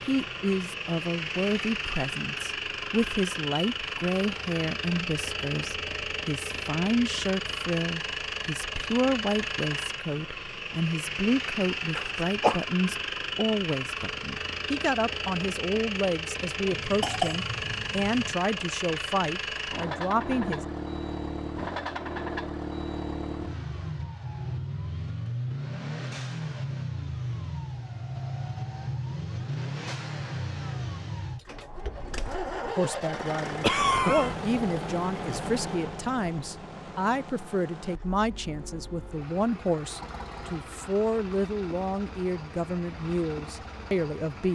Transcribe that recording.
He is of a worthy presence, with his light gray hair and whiskers, his fine shirt frill, his pure white waistcoat, and his blue coat with bright buttons always buttoned. He got up on his old legs as we approached him and tried to show fight by dropping his horseback riding. Or even if John is frisky at times, I prefer to take my chances with the one horse to 4 little long-eared government mules, entirely of beef.